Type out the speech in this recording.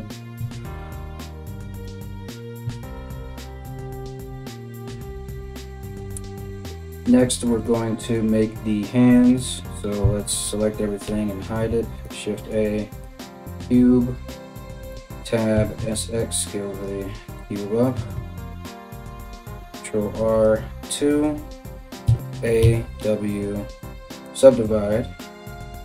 Next, we're going to make the hands. So let's select everything and hide it. Shift A, cube, tab, SX, scale the cube up. Control R2, A, W, subdivide.